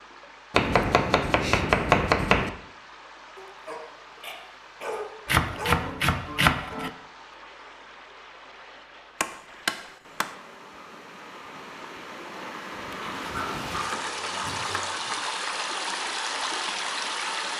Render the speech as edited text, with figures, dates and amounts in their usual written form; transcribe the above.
(no speech)